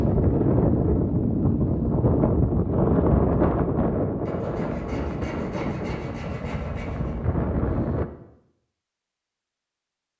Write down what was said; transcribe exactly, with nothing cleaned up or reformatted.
(no speech)